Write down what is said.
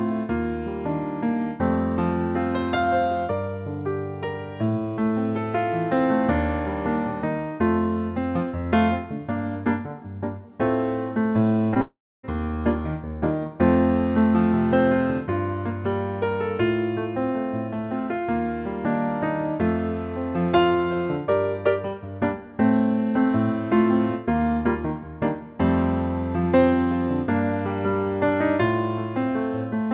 (no speech)